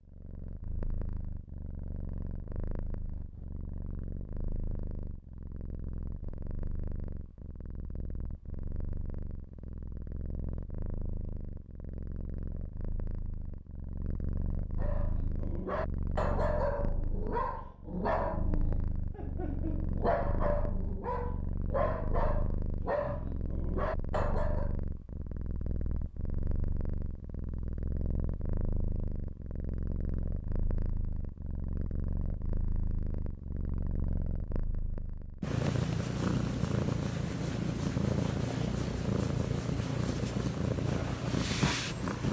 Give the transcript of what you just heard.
(no speech)